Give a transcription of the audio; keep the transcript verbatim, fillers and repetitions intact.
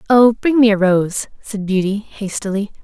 "Oh, bring me a rose," said Beauty hastily.